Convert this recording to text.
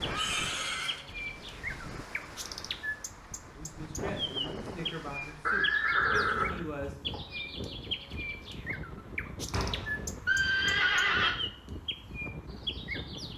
was dressed in knickerbocker suit, just as he was.